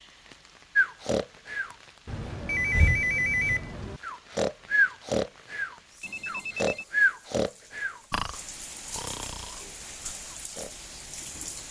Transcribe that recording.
(no speech)